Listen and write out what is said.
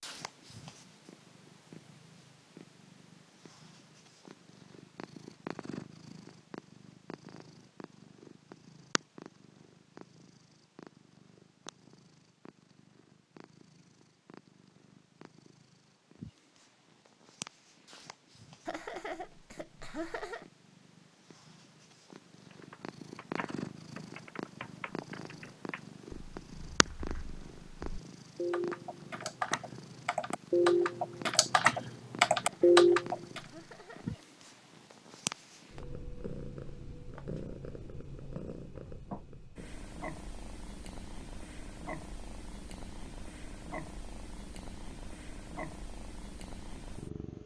(no speech)